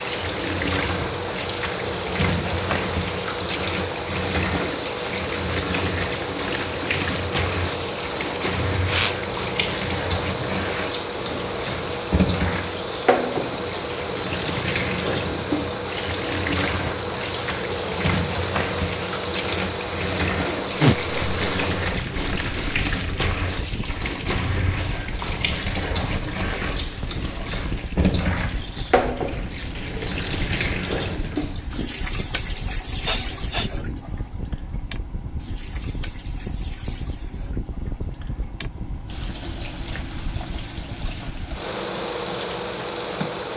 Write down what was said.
(no speech)